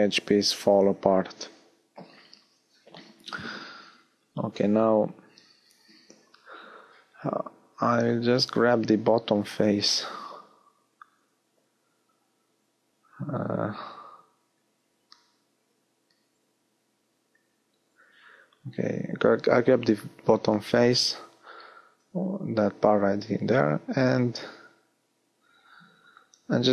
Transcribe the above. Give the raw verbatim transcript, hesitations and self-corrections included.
edge piece fall apart. Okay, now uh, I'll just grab the bottom face. Uh, okay, I grab the bottom face, that part right in there, and